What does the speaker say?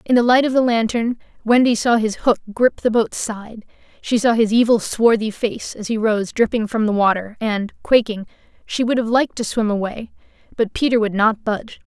In the light of the lantern, Wendy saw his hook grip the boat's side. She saw his evil, swarthy face as he rose, dripping from the water, and, quaking, she would have liked to swim away, but Peter would not budge.